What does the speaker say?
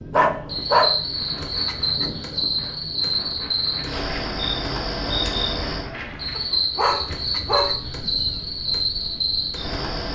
(no speech)